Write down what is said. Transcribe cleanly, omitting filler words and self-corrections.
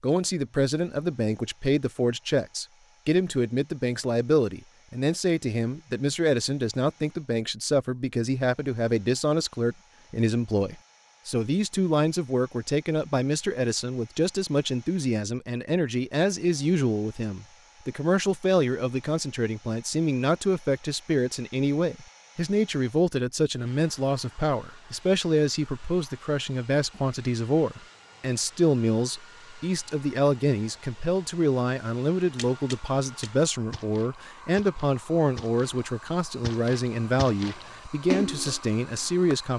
Go and see the president of the bank which paid the forged checks. Get him to admit the bank's liability, and then say to him that Mr. Edison does not think the bank should suffer because he happened to have a dishonest clerk in his employ. So these 2 lines of work were taken up by Mr. Edison with just as much enthusiasm and energy as is usual with him, the commercial failure of the concentrating plant seeming not to affect his spirits in any way. His nature revolted at such an immense loss of power, especially as he proposed the crushing of vast quantities of ore, and steel mills east of the Alleghenies compelled to rely on limited local deposits of Bessemer ore and upon foreign ores which were constantly rising in value, began to sustain a serious competition